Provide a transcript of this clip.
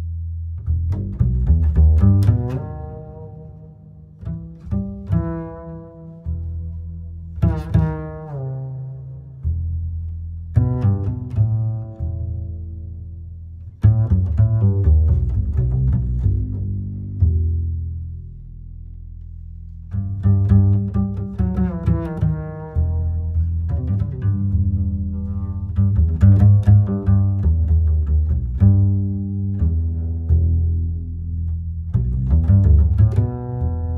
(no speech)